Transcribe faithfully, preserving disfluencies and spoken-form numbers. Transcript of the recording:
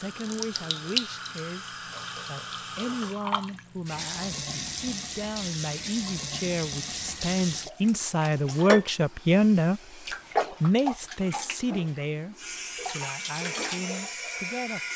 Second wish I wish is that anyone whom I ask to sit down in my easy chair which stands inside the workshop yonder may stay sitting there till I ask him to get up.